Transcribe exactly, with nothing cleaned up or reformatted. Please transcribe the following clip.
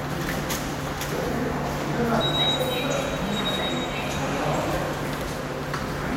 (no speech)